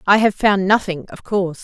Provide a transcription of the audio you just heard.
I have found nothing, of course.